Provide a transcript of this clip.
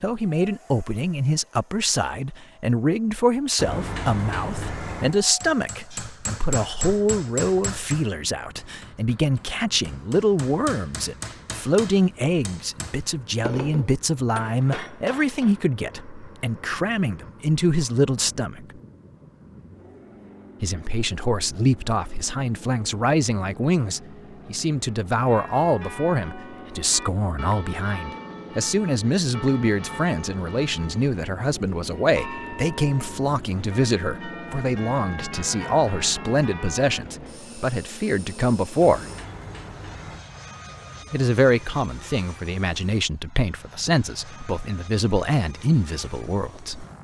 So he made an opening in his upper side and rigged for himself a mouth and a stomach, and put a whole row of feelers out, and began catching little worms and floating eggs and bits of jelly and bits of lime, everything he could get, and cramming them into his little stomach. His impatient horse leaped off, his hind flanks rising like wings. He seemed to devour all before him, and to scorn all behind. As soon as Mrs. Bluebeard's friends and relations knew that her husband was away, they came flocking to visit her, for they longed to see all her splendid possessions, but had feared to come before. It is a very common thing for the imagination to paint for the senses, both in the visible and invisible worlds.